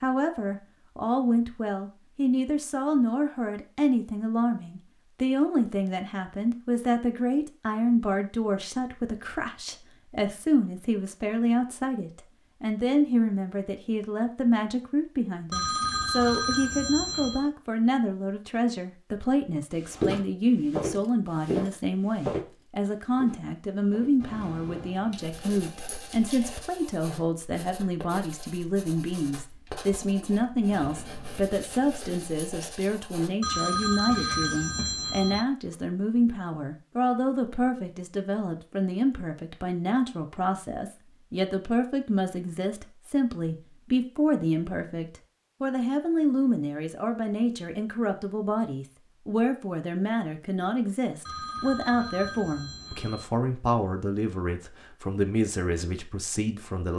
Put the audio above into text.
However, all went well. He neither saw nor heard anything alarming. The only thing that happened was that the great iron-barred door shut with a crash as soon as he was fairly outside it, and then he remembered that he had left the magic root behind him, so he could not go back for another load of treasure. The Platonist explained the union of soul and body in the same way, as a contact of a moving power with the object moved, and since Plato holds the heavenly bodies to be living beings, this means nothing else but that substances of spiritual nature are united to them and act as their moving power. For although the perfect is developed from the imperfect by natural process, yet the perfect must exist simply before the imperfect. For the heavenly luminaries are by nature incorruptible bodies, wherefore their matter cannot exist without their form. Can a foreign power deliver it from the miseries which proceed from the